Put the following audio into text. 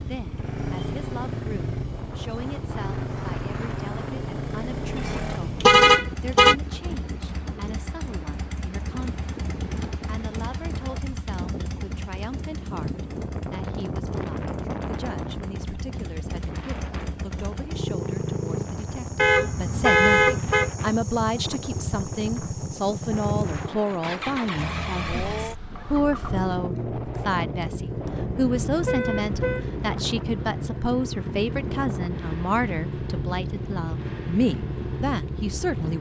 Then, as his love grew, showing itself by every delicate and unobtrusive tone, there came a change, and a subtle one, in her conduct, and the lover told himself with triumphant heart that he was beloved. The judge, when these particulars had been given, looked over his shoulder towards the detective, but said nothing. "I'm obliged to keep something, sulphonal or chloral, by me always." "Poor fellow!" sighed Bessie, who was so sentimental that she could but suppose her favourite cousin a martyr to blighted love. "Me! That he certainly